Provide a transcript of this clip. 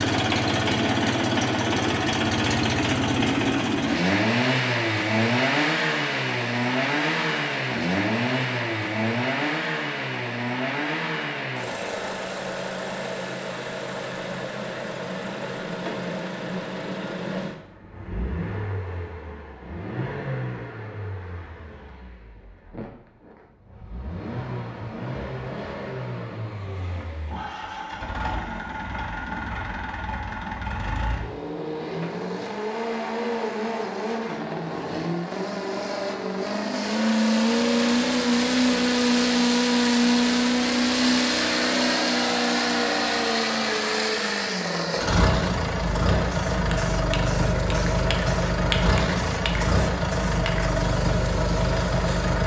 (no speech)